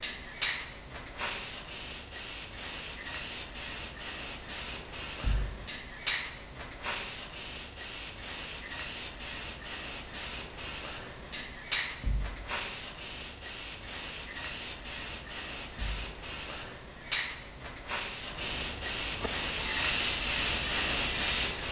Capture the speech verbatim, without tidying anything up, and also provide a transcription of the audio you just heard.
(no speech)